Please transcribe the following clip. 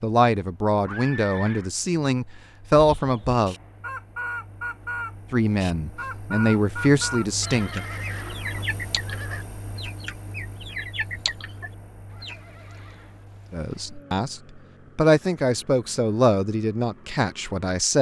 The light of a broad window under the ceiling fell from above. 3 men, and they were fiercely distinct. Asked, but I think I spoke so low that he did not catch what I said.